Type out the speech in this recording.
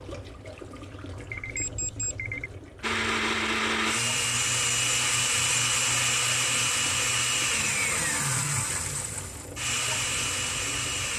(no speech)